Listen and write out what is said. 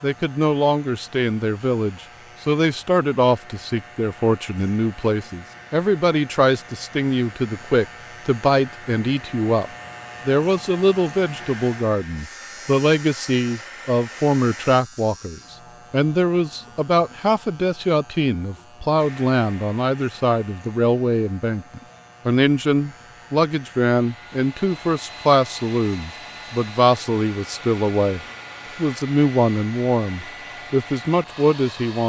They could no longer stay in their village, so they started off to seek their fortune in new places. Everybody tries to sting you to the quick, to bite and eat you up. There was a little vegetable garden, the legacy of former track walkers, and there was about half a desyatin of plowed land on either side of the railway embankment. An engine, luggage van, and 2 first-class saloons, but Vasily was still away. It was a new one and warm, with as much wood as he wanted.